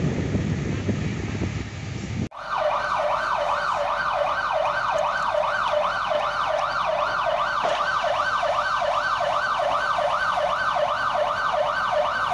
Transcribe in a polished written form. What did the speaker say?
(no speech)